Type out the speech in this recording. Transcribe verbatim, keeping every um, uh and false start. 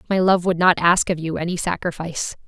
My love would not ask of you any sacrifice.